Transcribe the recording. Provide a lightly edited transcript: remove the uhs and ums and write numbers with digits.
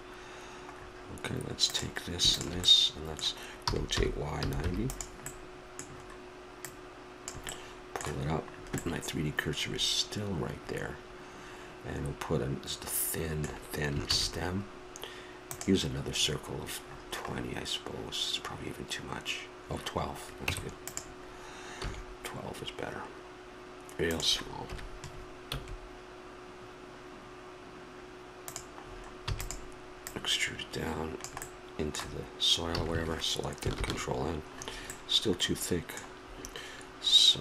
Okay, let's take this and this, and let's rotate Y 90. Pull it up. My 3D cursor is still right there. And we'll put just a thin stem. Use another circle of 20, I suppose. It's probably even too much. Oh, 12. That's good. 12 is better. Real small. Extrude it down into the soil or whatever. Selected, Control N. Still too thick. So